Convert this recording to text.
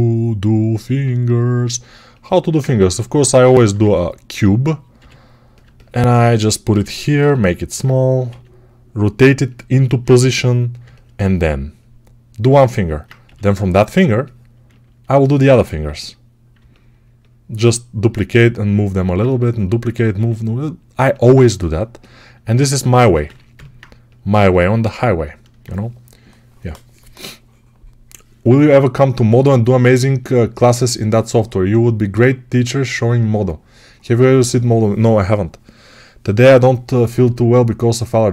do fingers. How to do fingers? Of course, I always do a cube. And I just put it here, make it small, rotate it into position, and then do one finger. Then from that finger, I will do the other fingers. Just duplicate and move them a little bit, and duplicate, move. I always do that. And this is my way. My way on the highway, you know? Yeah. Will you ever come to Modo and do amazing classes in that software? You would be great teacher showing Modo. Have you ever seen Modo? No, I haven't. Today I don't feel too well because of allergies.